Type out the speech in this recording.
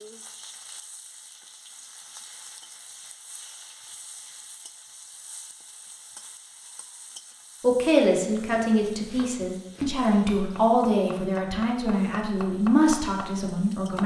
Okay, listen, cutting it to pieces. Chatting to it all day, for there are times when I absolutely must talk to someone or go